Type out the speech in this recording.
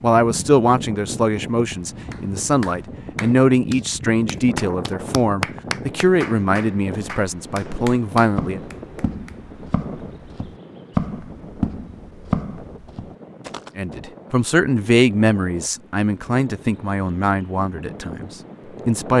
while I was still watching their sluggish motions in the sunlight and noting each strange detail of their form, the curate reminded me of his presence by pulling violently. Ended. From certain vague memories, I am inclined to think my own mind wandered at times. In spite